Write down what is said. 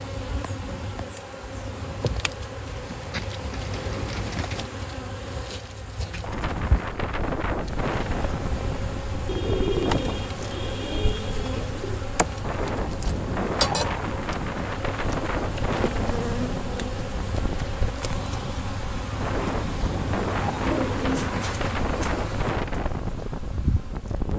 (no speech)